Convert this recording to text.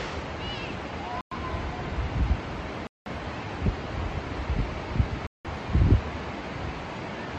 (no speech)